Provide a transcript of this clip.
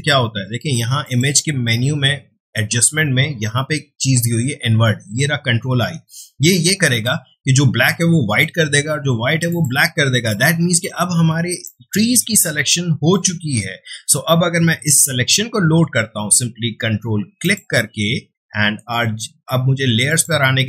क्या होता है, देखिए यहाँ इमेज के मेन्यू में एडजस्टमेंट में यहाँ पे एक चीज दी हुई है इनवर्ट, ये रहा कंट्रोल आई, ये करेगा कि जो ब्लैक है वो व्हाइट कर देगा और जो व्हाइट है वो ब्लैक कर देगा। दैट मीन्स कि अब हमारे ट्रीज की सिलेक्शन हो चुकी है। सो अब अगर मैं इस सिलेक्शन को लोड करता हूं सिंपली कंट्रोल क्लिक करके एंड अब मुझे लेयर्स पर आने